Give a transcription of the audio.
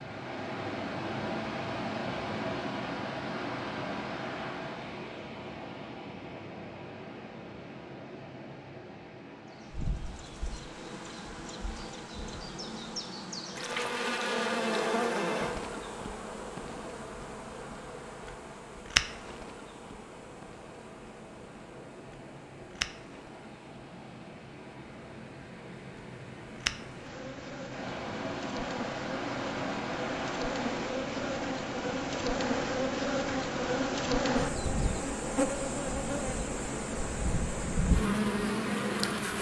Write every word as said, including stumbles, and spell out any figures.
(no speech)